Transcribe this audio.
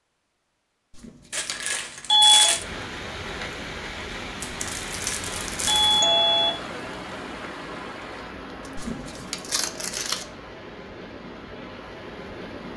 (no speech)